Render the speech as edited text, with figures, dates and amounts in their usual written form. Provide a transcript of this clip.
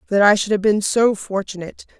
that I should have been so fortunate